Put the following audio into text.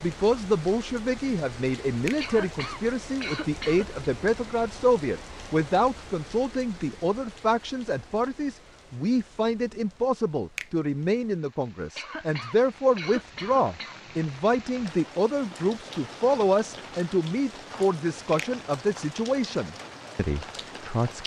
Because the Bolsheviki have made a military conspiracy with the aid of the Petrograd Soviet, without consulting the other factions and parties, we find it impossible to remain in the Congress and therefore withdraw, inviting the other groups to follow us and to meet for discussion of the situation. Trotsky